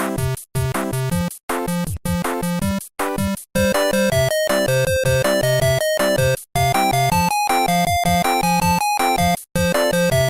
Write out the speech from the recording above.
(no speech)